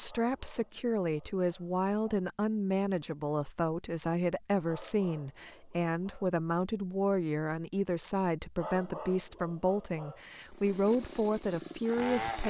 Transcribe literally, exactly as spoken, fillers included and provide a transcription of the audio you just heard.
strapped securely to as wild and unmanageable a thoat as I had ever seen, and, with a mounted warrior on either side to prevent the beast from bolting, we rode forth at a furious pace